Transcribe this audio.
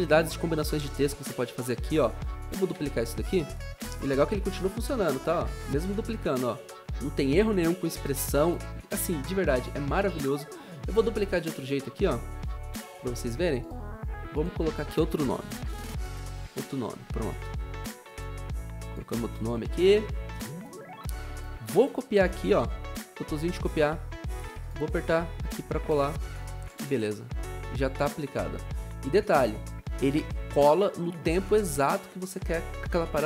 possibilidades de combinações de texto que você pode fazer aqui, ó. Vamos duplicar isso daqui. E legal que ele continua funcionando, tá? Ó, mesmo duplicando, ó. Não tem erro nenhum com expressão. Assim, de verdade, é maravilhoso. Eu vou duplicar de outro jeito aqui, ó. Pra vocês verem. Vamos colocar aqui outro nome. Outro nome, pronto. Colocamos outro nome aqui. Vou copiar aqui, ó. Botãozinho de copiar. Vou apertar aqui pra colar. E beleza. Já tá aplicado. E detalhe, ele cola no tempo exato que você quer que aquela parada